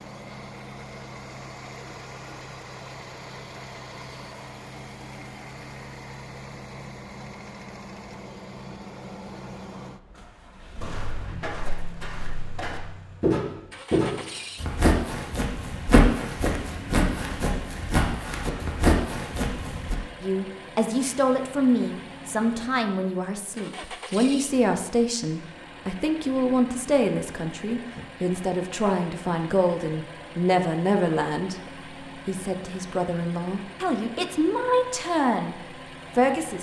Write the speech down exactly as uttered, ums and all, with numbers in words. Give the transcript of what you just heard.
You, as you stole it from me, some time when you are asleep. When you see our station, I think you will want to stay in this country, instead of trying to find gold in Never Never Land, he said to his brother-in-law. Tell you, it's my turn. Fergus is